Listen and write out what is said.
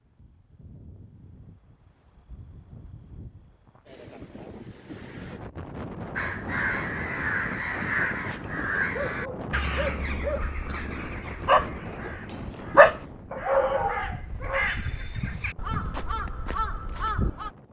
(no speech)